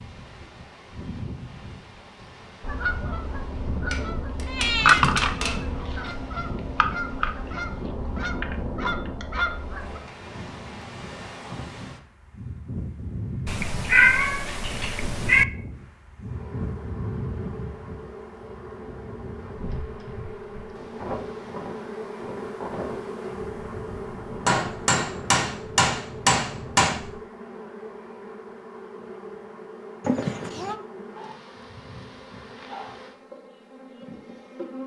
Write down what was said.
(no speech)